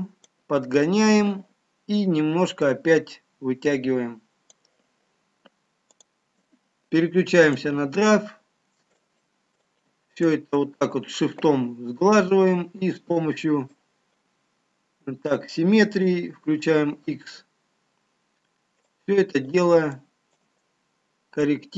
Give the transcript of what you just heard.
подгоняем и немножко опять вытягиваем. Переключаемся на драйв. Все это вот так вот шифтом сглаживаем и с помощью симметрии включаем X. Все это дело корректируем.